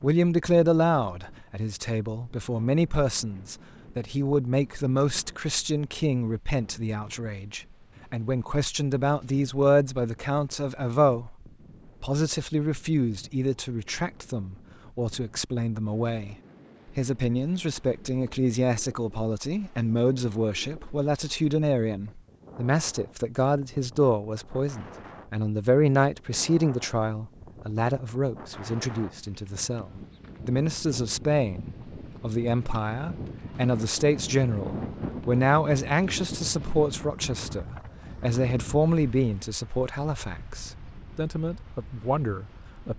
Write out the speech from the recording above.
William declared aloud at his table before many persons that he would make the Most Christian King repent the outrage; and when questioned about these words by the Count of Avaux, positively refused either to retract them or to explain them away. His opinions respecting ecclesiastical polity and modes of worship were latitudinarian. The mastiff that guarded his door was poisoned, and on the very night preceding the trial a ladder of ropes was introduced into the cell. The ministers of Spain, of the Empire, and of the States General were now as anxious to support Rochester as they had formerly been to support Halifax. Sentiment of wonder